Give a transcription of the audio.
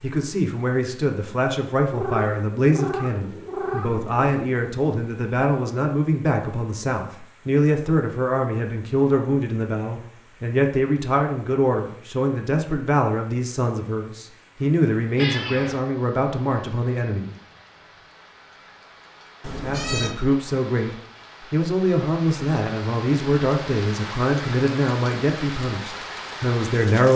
He could see from where he stood the flash of rifle fire and the blaze of cannon, and both eye and ear told him that the battle was not moving back upon the south. Nearly a third of her army had been killed or wounded in the battle, and yet they retired in good order, showing the desperate valor of these sons of hers. He knew the remains of Grant's army were about to march upon the enemy. The task that had proved so great. He was only a harmless lad, and while these were dark days, a crime committed now might yet be punished. And it was their narrow